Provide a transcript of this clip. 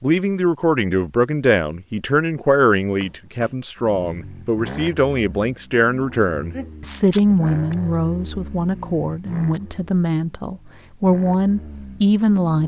Believing the recording to have broken down, he turned inquiringly to Captain Strong, but received only a blank stare in return. Sitting women rose with one accord and went to the mantel, where one even light